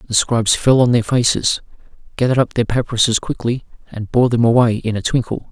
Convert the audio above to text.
The scribes fell on their faces, gathered up their papyruses quickly, and bore them away in a twinkle.